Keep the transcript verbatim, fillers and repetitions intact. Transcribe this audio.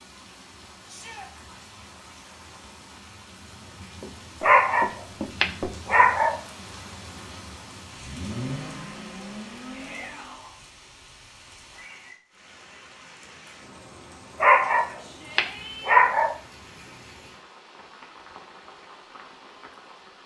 (no speech)